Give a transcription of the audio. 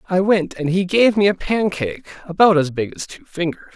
I went, and he gave me a pancake about as big as 2 fingers.